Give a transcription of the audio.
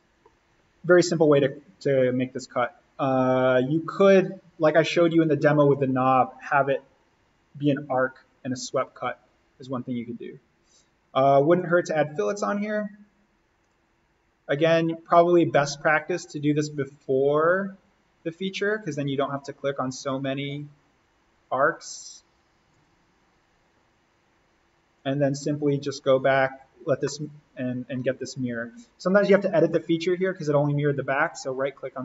Very simple way to make this cut. You could, like I showed you in the demo with the knob, have it be an arc and a swept cut is one thing you could do. Wouldn't hurt to add fillets on here. Again, probably best practice to do this before the feature, because then you don't have to click on so many arcs. And then simply just go back, let this and get this mirror. Sometimes you have to edit the feature here because it only mirrored the back, so right click on